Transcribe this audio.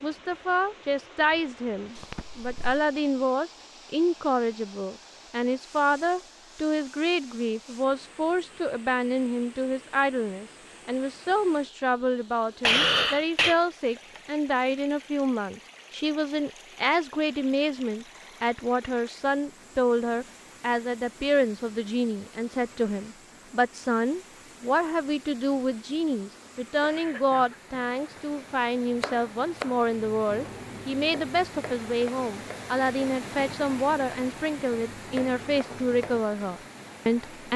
Mustafa chastised him, but Aladdin was incorrigible, and his father, to his great grief, was forced to abandon him to his idleness, and was so much troubled about him that he fell sick and died in a few months. She was in as great amazement at what her son told her as at the appearance of the genie, and said to him, "But, son, what have we to do with genies?" Returning God thanks to find himself once more in the world, he made the best of his way home. Aladdin had fetched some water and sprinkled it in her face to recover her.